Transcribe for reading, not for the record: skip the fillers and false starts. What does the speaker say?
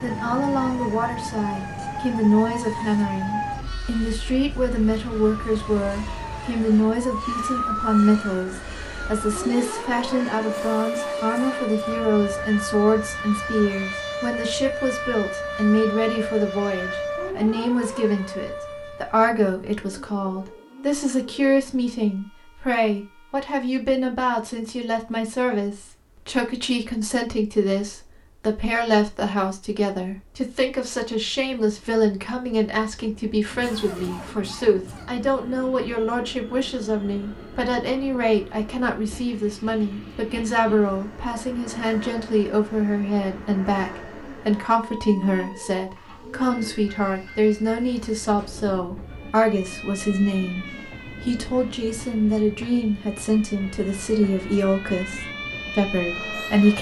Then all along the waterside came the noise of hammering. In the street where the metal workers were came the noise of beating upon metals, as the smiths fashioned out of bronze armor for the heroes and swords and spears. When the ship was built and made ready for the voyage, a name was given to it. The Argo it was called. This is a curious meeting. Pray, what have you been about since you left my service? Chokichi consenting to this, the pair left the house together. To think of such a shameless villain coming and asking to be friends with me, forsooth. I don't know what your lordship wishes of me, but at any rate I cannot receive this money. But Genzaburo, passing his hand gently over her head and back, and comforting her, said, "Come, sweetheart, there is no need to sob so." Argus was his name. He told Jason that a dream had sent him to the city of Iolcus, shepherd, and he